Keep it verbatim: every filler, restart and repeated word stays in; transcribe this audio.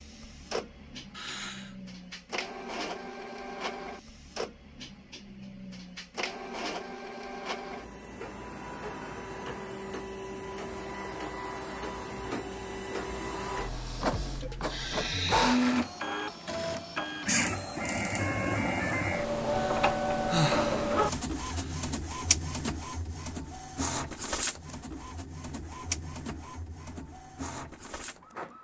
(no speech)